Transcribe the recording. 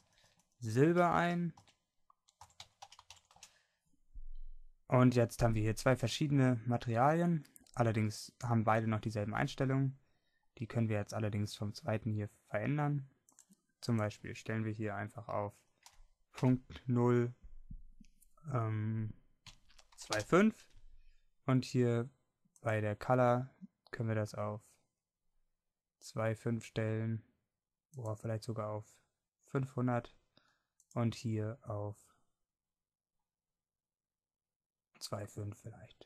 Silber ein. Und jetzt haben wir hier zwei verschiedene Materialien. Allerdings haben beide noch dieselben Einstellungen. Die können wir jetzt allerdings vom zweiten hier verändern. Zum Beispiel stellen wir hier einfach auf Punkt 0,25 und hier bei der Color können wir das auf 2,5 stellen oder vielleicht sogar auf 500 und hier auf 2,5 vielleicht.